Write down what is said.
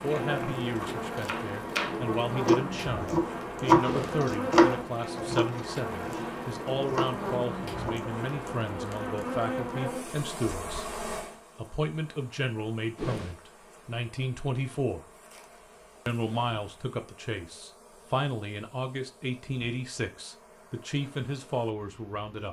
4 happy years he spent there, and while he didn't shine, being number 30 in a class of 77, his all-around qualities made him many friends among both faculty and students. Appointment of General made permanent, 1924. General Miles took up the chase. Finally, in August 1886, the chief and his followers were rounded up.